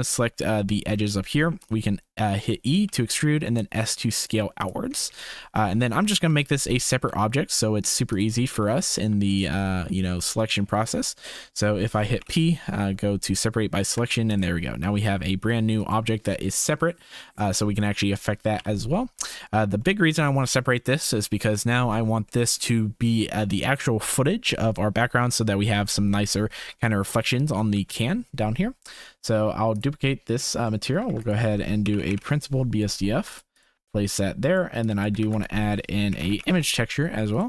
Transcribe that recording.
Let's select the edges up here. We can hit E to extrude and then S to scale outwards. And then I'm just going to make this a separate object, so it's super easy for us in the selection process. So if I hit P, go to separate by selection, and there we go. Now we have a brand new object that is separate, so we can actually affect that as well. The big reason I want to separate this is because now I want this to be the actual footage of our background, so that we have some nicer kind of reflections on the can down here. So I'll duplicate this material. We'll go ahead and do a principled BSDF, place that there, and then I do want to add in a image texture as well.